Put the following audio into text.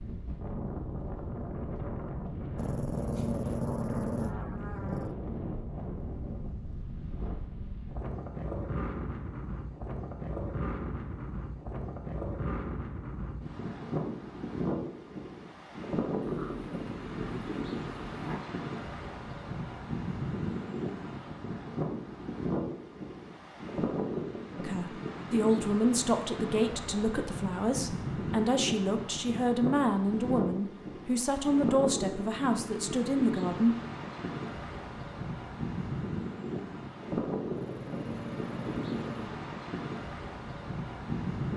The old woman stopped at the gate to look at the flowers, and as she looked, she heard a man and a woman who sat on the doorstep of a house that stood in the garden.